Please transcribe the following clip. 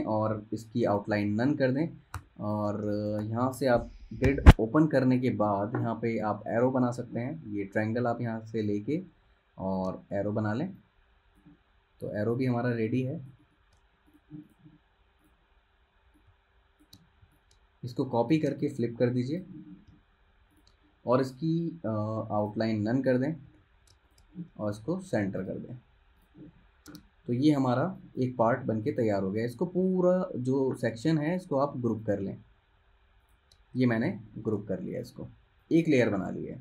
और इसकी outline none कर दें। और यहाँ से आप ग्रिड ओपन करने के बाद यहाँ पे आप एरो बना सकते हैं। ये ट्रायंगल आप यहाँ से लेके और एरो बना लें। तो एरो भी हमारा रेडी है। इसको कॉपी करके फ्लिप कर दीजिए और इसकी आउटलाइन नन कर दें और इसको सेंटर कर दें। तो ये हमारा एक पार्ट बनके तैयार हो गया। इसको पूरा जो सेक्शन है इसको आप ग्रुप कर लें। ये मैंने ग्रुप कर लिया, इसको एक लेयर बना ली है।